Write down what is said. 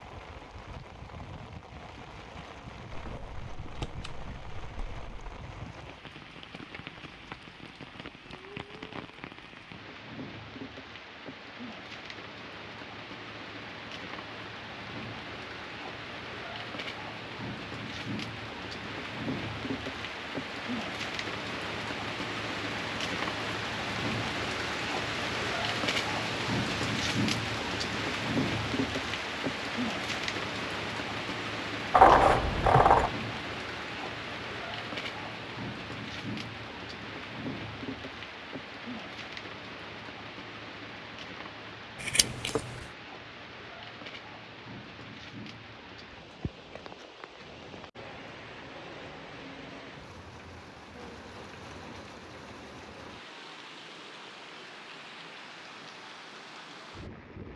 (no speech)